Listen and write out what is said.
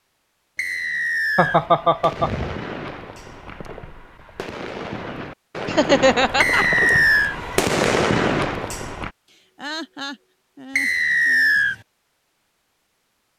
(no speech)